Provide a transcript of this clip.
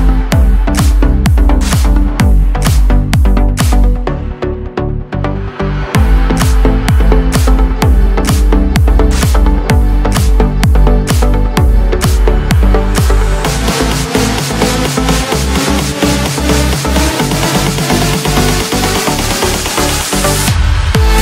(no speech)